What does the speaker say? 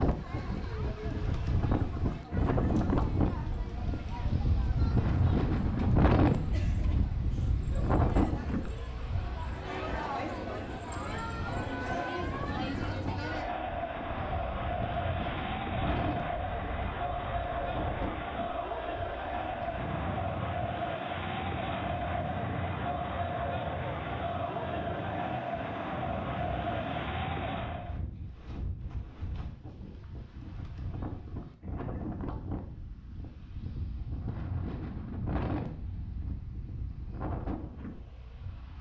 (no speech)